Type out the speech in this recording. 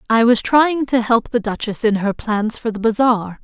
I was trying to help the Duchess in her plans for the bazaar.